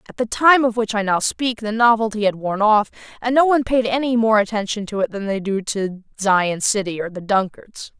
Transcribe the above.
At the time of which I now speak, the novelty had worn off, and no one paid any more attention to it than they do to Zion City or the Dunkards.